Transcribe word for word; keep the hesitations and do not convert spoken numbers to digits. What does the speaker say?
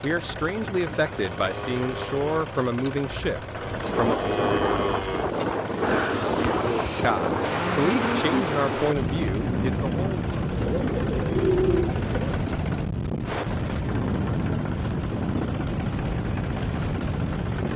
We are strangely affected by seeing the shore from a moving ship, from a blue sky. The least change in our point of view gives the whole